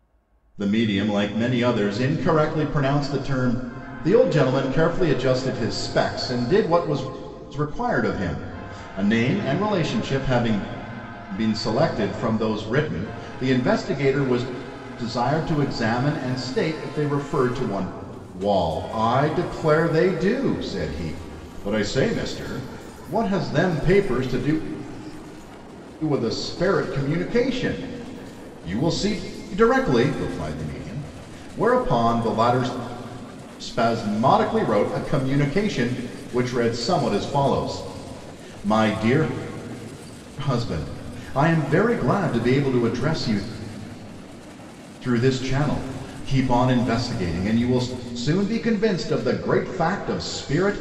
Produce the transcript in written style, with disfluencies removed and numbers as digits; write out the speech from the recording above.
The medium, like many others, incorrectly pronounced the term. The old gentleman carefully adjusted his specs and did what was required of him. A name and relationship having been selected from those written, the investigator was desired to examine and state if they referred to one. "Wall, I declare they do," said he. "But I say, mister, what has them papers to do with a spirit communication?" "You will see directly," replied the medium. Whereupon the latter spasmodically wrote a communication which read somewhat as follows: "My dear husband, I am very glad to be able to address you through this channel. Keep on investigating, and you will soon be convinced of the great fact of spirit